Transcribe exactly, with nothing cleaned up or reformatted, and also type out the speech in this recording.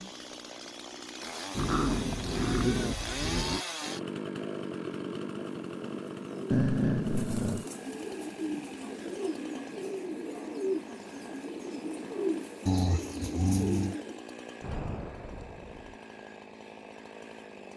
(no speech)